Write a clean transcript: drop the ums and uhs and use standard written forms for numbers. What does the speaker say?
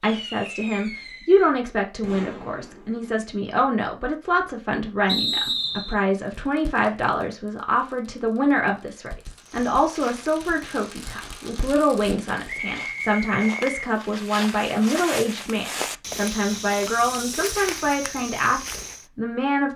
I says to him, "You don't expect to win, of course." And he says to me, "Oh no, but it's lots of fun to run, you know." A prize of $25 was offered to the winner of this race, and also a silver trophy cup with little wings on its handle. Sometimes this cup was won by a middle-aged man, sometimes by a girl, and sometimes by a trained athlete. The man, of